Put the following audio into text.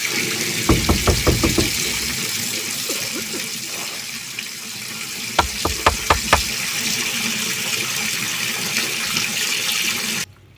(no speech)